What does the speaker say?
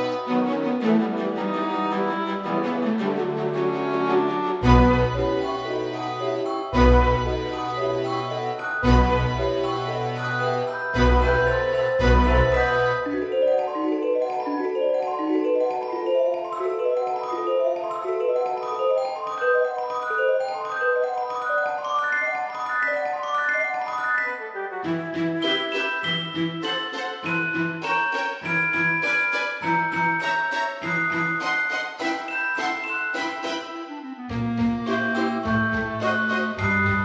(no speech)